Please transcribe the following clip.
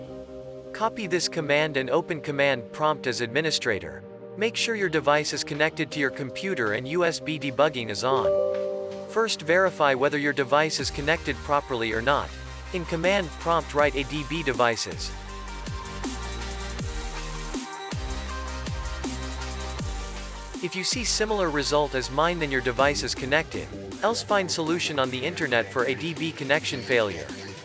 Copy this command and open command prompt as administrator. Make sure your device is connected to your computer and USB debugging is on. First, verify whether your device is connected properly or not. In command prompt, write ADB devices. If you see similar result as mine, then your device is connected. Else find solution on the internet for ADB connection failure.